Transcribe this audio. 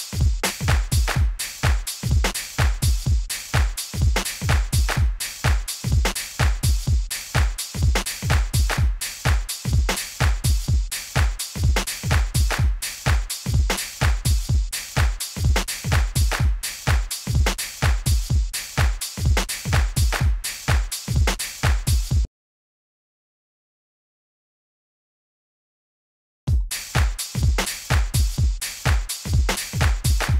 (no speech)